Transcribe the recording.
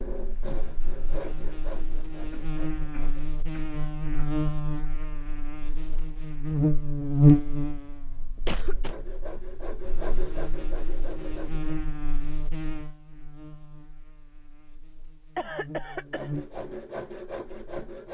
(no speech)